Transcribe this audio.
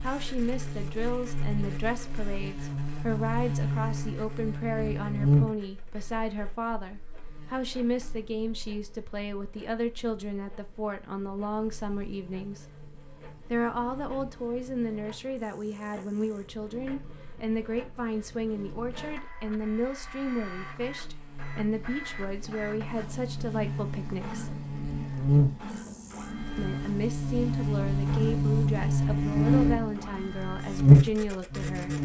How she missed the drills and the dress parades, her rides across the open prairie on her pony, beside her father! How she missed the games she used to play with the other children at the fort on the long summer evenings! There are all the old toys in the nursery that we had when we were children, and the grapevine swing in the orchard, and the mill stream where we fished, and the beech woods where we had such delightful picnics. A mist seemed to blur the gay blue dress of the little Valentine girl as Virginia looked at her,